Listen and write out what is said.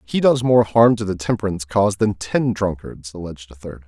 He does more harm to the temperance cause than 10 drunkards, alleged a third.